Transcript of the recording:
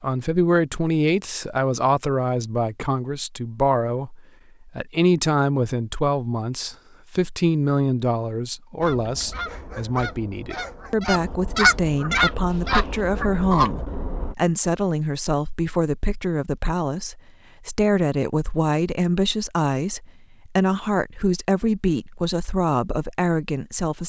On February 28th, I was authorized by Congress to borrow, at any time within 12 months, $15 million or less, as might be needed. Her back with disdain upon the picture of her home, and settling herself before the picture of the palace, stared at it with wide, ambitious eyes, and a heart whose every beat was a throb of arrogant self-esteem.